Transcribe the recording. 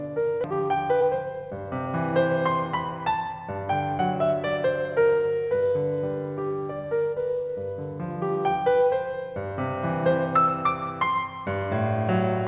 (no speech)